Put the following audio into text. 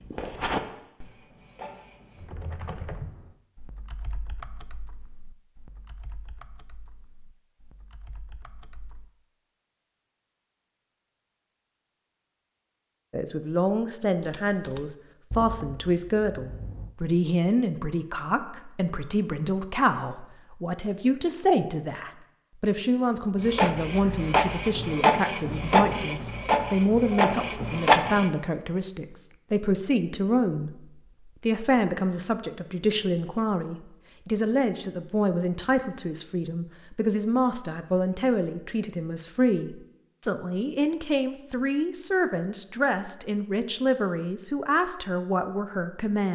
with long, slender handles fastened to his girdle. Pretty hen and pretty cock and pretty brindled cow, what have you to say to that? But if Schumann's compositions are wantonly superficially attractive in brightness, they more than make up for it in their profounder characteristics. They proceed to Rome. The affair becomes a subject of judicial inquiry. It is alleged that the boy was entitled to his freedom because his master had voluntarily treated him as free. Presently in came 3 servants dressed in rich liveries, who asked her what were her commands.